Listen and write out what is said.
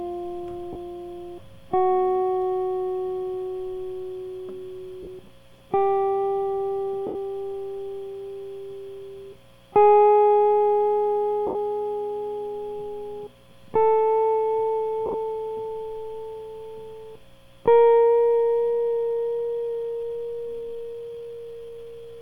(no speech)